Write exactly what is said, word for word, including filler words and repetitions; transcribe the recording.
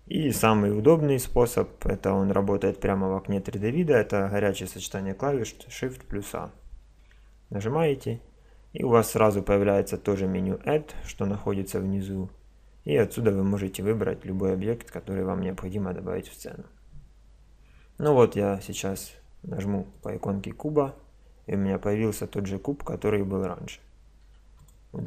И самый удобный способ, это он работает прямо в окне три дэ вида, это горячее сочетание клавиш Shift плюс A. Нажимаете, и у вас сразу появляется тоже меню Add, что находится внизу. И отсюда вы можете выбрать любой объект, который вам необходимо добавить в сцену. Ну вот я сейчас нажму по иконке куба, и у меня появился тот же куб, который был раньше.